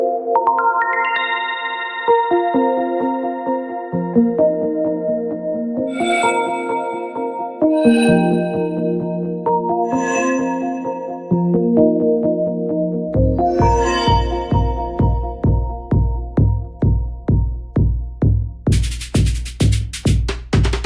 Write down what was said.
(no speech)